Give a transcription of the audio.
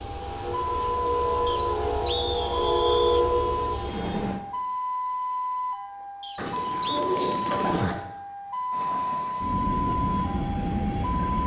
(no speech)